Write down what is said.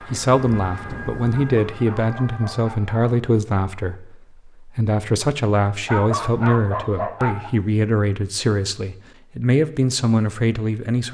He seldom laughed, but when he did, he abandoned himself entirely to his laughter. And after such a laugh, she always felt nearer to him. He reiterated seriously. It may have been someone afraid to leave any sort